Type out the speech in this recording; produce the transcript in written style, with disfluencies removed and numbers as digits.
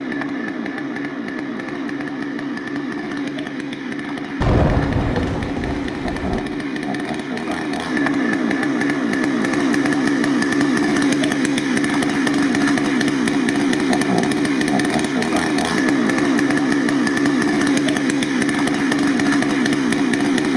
(no speech)